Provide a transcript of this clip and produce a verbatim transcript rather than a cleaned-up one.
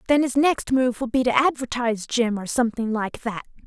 then his next move will be to advertise Jim or something like that.